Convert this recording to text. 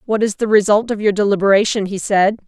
"What is the result of your deliberation?" he said.